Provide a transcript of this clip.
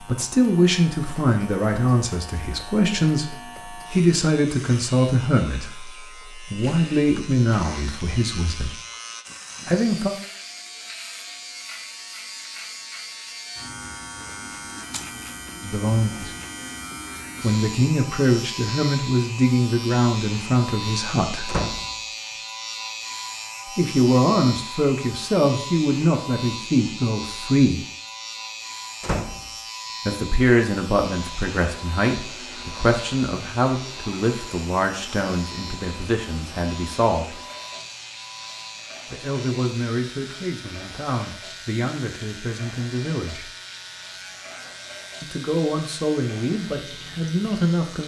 But still wishing to find the right answers to his questions, he decided to consult a hermit, widely renowned for his wisdom. Having the wrong. When the king approached, the hermit was digging the ground in front of his hut. If you were honest folk yourselves, you would not let a thief go free. As the piers and abutments progressed in height, the question of how to lift the large stones into their positions had to be solved. The elder was married to a tradesman in town, the younger to a peasant in the village. To go on sowing wheat, but he had not enough